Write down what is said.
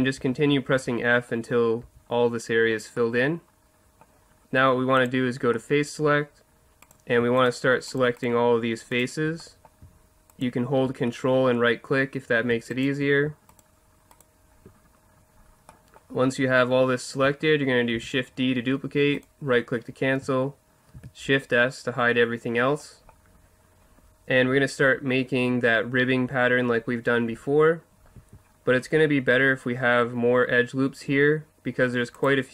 Just continue pressing F until all this area is filled in. Now what we want to do is go to Face Select, and we want to start selecting all of these faces. You can hold Control and right click if that makes it easier. Once you have all this selected, you're going to do Shift D to duplicate, right click to cancel, Shift S to hide everything else. And we're going to start making that ribbing pattern like we've done before. But it's going to be better if we have more edge loops here, because there's quite a